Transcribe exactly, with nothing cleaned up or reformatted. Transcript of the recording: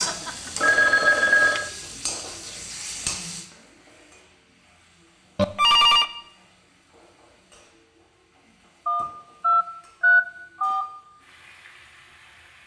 (no speech)